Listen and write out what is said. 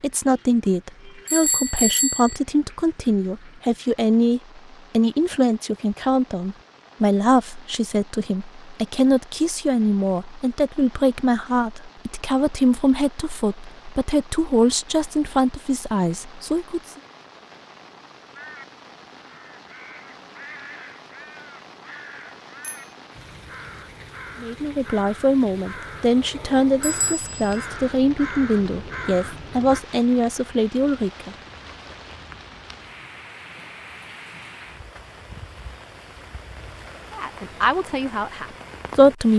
It's not indeed. Real compassion prompted him to continue. Have you any influence you can count on? My love, she said to him, I cannot kiss you anymore, and that will break my heart. It covered him from head to foot, but had 2 holes just in front of his eyes, so he could see. He made no reply for a moment. Then she turned a listless glance to the rain-beaten window. Yes, I was envious of Lady Ulrika. Yeah, and I will tell you how it happened. Thought to me